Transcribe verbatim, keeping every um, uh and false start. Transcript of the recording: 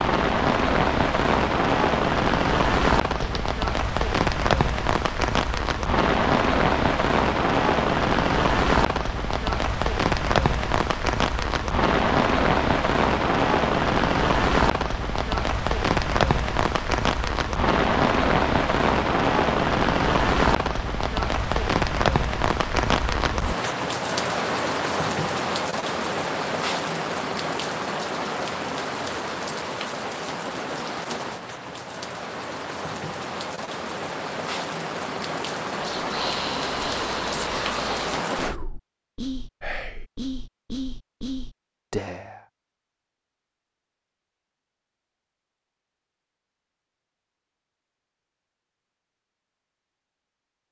Dare.